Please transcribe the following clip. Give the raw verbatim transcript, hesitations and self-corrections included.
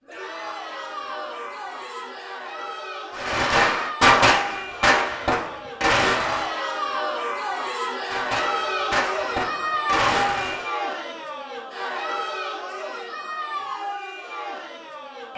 (no speech)